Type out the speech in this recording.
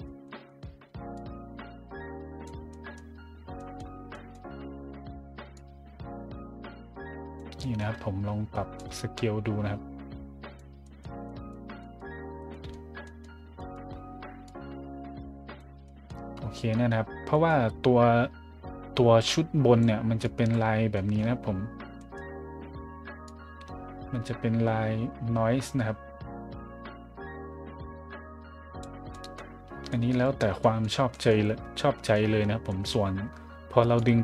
นี่นะครับผมลองปรับสเกลดูนะครับโอเคนะครับเพราะว่าตัวชุดบนเนี่ยมันจะเป็นลายแบบนี้นะครับผมมันจะเป็นลาย noise นะครับอันนี้แล้วแต่ความชอบใจเลยนะครับผมส่วนพอเราดึง